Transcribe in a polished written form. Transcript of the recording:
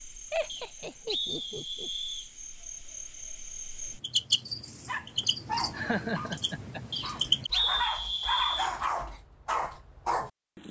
(no speech)